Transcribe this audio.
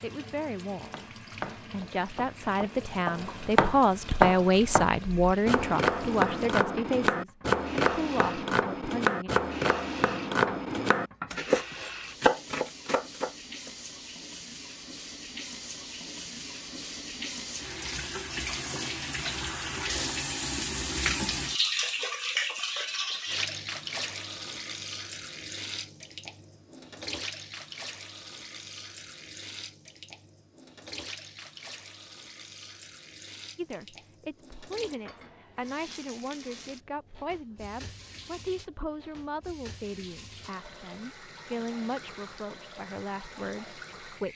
It was very warm, and just outside of the town they paused by a wayside watering trough to wash their dusty faces and cool off before plunging into the sea. Either. It's poisonous. And I shouldn't wonder if you'd got poisoned, Babs. What do you suppose your mother will say to you? Asked Ben, feeling much reproached by her last words. Wait,